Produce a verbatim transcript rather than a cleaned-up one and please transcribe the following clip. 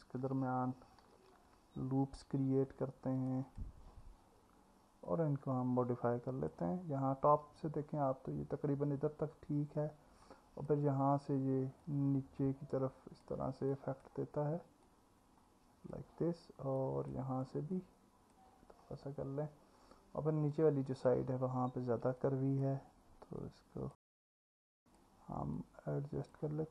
इसके दरमियान loops create करते हैं और इनको हम मॉडिफाई कर लेते हैं। यहाँ टॉप से देखें आप तो ये तकरीबन इधर तक ठीक है, और फिर यहाँ से ये नीचे की तरफ इस तरह से इफेक्ट देता है लाइक दिस, और यहाँ से भी थोड़ा सा कर लें, और फिर नीचे वाली जो साइड है वहाँ पे ज़्यादा कर्वी है तो इसको हम एडजस्ट कर लेते हैं।